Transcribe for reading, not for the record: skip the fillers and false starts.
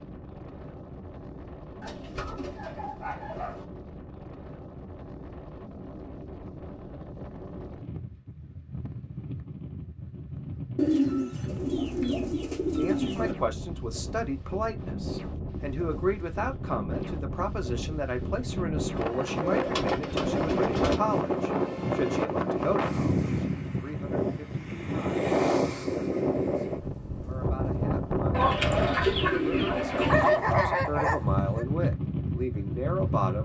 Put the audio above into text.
Answers my questions with studied politeness, and who agreed without comment to the proposition that I place her in a school where she might remain until she was ready for college, should she elect to go to college. 350 feet high. Are about a half mile long. The river is 1/3 of a mile in width, leaving narrow bottom